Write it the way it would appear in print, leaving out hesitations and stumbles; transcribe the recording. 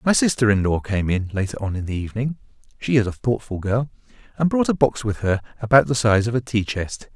My sister-in-law came in later on in the evening. She is a thoughtful girl, and brought a box with her about the size of a tea chest.